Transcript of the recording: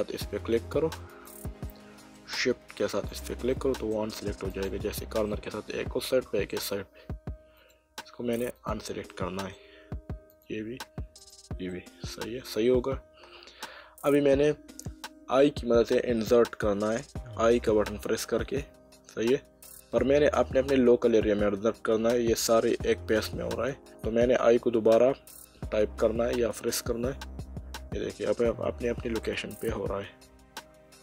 इस पर क्लिक करो, शिफ्ट के साथ इस पर क्लिक करो तो वो अनसेलेक्ट हो जाएगा। जैसे कॉर्नर के साथ एक उस साइड पे एक इस साइड पे, इसको मैंने अनसेलेक्ट करना है। ये भी सही है, सही होगा। अभी मैंने आई की मदद से इंसर्ट करना है, आई का बटन प्रेस करके, सही है। पर मैंने अपने लोकल एरिया में ऑब्जर्व करना है, ये सारे एक पेज में हो रहा है। तो मैंने आई को दोबारा टाइप करना है या प्रेस करना है। ये देखिए अब अपनी लोकेशन पे हो रहा है।